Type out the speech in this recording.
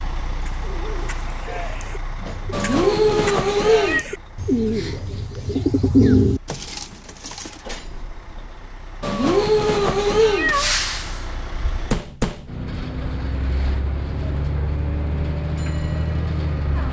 (no speech)